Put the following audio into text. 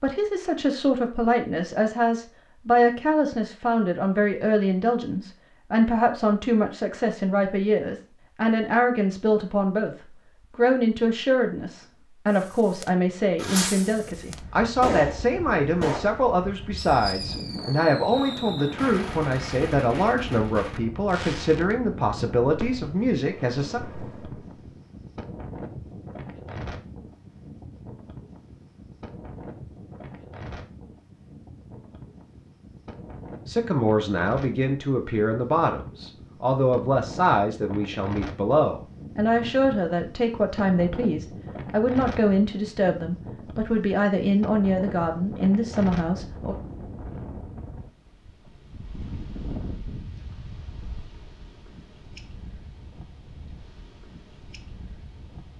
But his is such a sort of politeness as has, by a callousness founded on very early indulgence, and perhaps on too much success in riper years, and an arrogance built upon both, grown into assuredness, and of course, I may say, into indelicacy. I saw that same item and several others besides, and I have only told the truth when I say that a large number of people are considering the possibilities of music as a Sycamores now begin to appear in the bottoms, although of less size than we shall meet below. And I assured her that, take what time they pleased, I would not go in to disturb them, but would be either in or near the garden, in this summer house, or...